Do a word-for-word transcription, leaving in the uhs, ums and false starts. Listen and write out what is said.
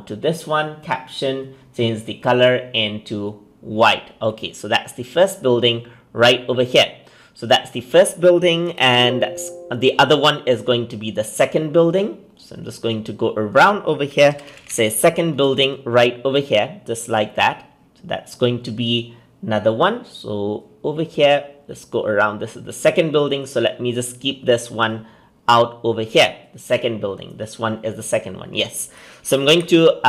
to this one, caption, change the color into white. Okay, so that's the first building right over here. So that's the first building, and the other one is going to be the second building. So I'm just going to go around over here, say second building right over here, just like that. So that's going to be another one. So over here, let's go around. This is the second building. So let me just keep this one out over here, the second building. This one is the second one. Yes. So I'm going to